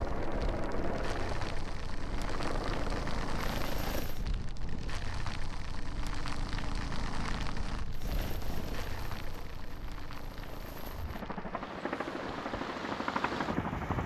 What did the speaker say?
(no speech)